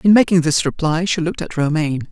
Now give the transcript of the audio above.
In making this reply, she looked at Romain.